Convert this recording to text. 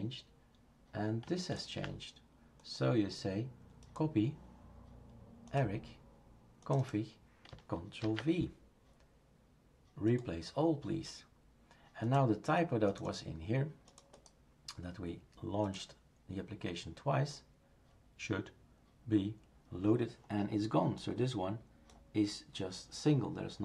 changed and this has changed. So you say copy Eric config Ctrl-V. Replace all, please. And now the typo that was in here, that we launched the application twice, should be loaded and it's gone. So this one is just single. There's